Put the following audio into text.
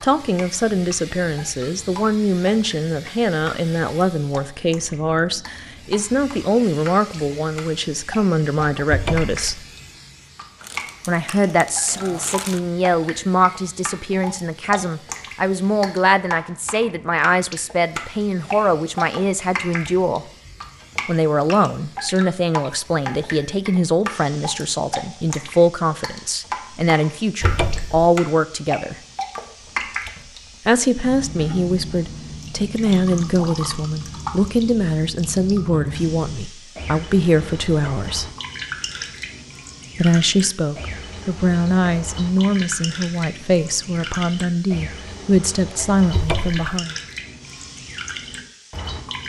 Talking of sudden disappearances, the one you mentioned of Hannah in that Leavenworth case of ours is not the only remarkable one which has come under my direct notice. When I heard that soul-sickening yell which marked his disappearance in the chasm, I was more glad than I could say that my eyes were spared the pain and horror which my ears had to endure. When they were alone, Sir Nathaniel explained that he had taken his old friend Mr. Salton into full confidence, and that in future all would work together. As he passed me, he whispered, "Take a man and go with this woman. Look into matters and send me word if you want me. I will be here for 2 hours." But as she spoke, her brown eyes, enormous in her white face, were upon Dundee, who had stepped silently from behind.